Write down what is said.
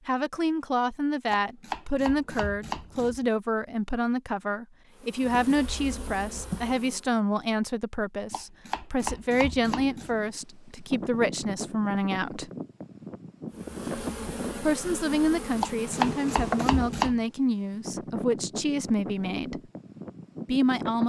Have a clean cloth in the vat, put in the curd, close it over, and put on the cover. If you have no cheese press, a heavy stone will answer the purpose. Press it very gently at first to keep the richness from running out. Persons living in the country sometimes have more milk than they can use, of which cheese may be made. Be my alma